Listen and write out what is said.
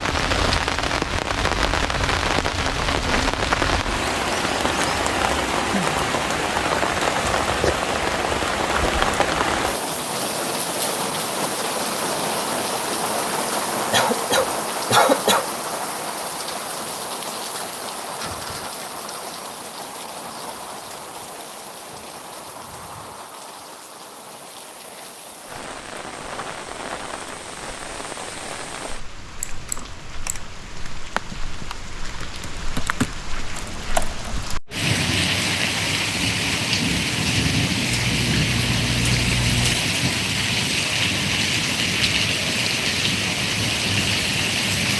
(no speech)